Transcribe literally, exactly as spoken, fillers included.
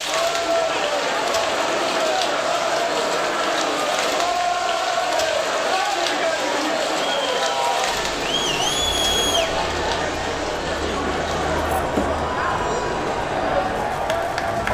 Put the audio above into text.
(no speech)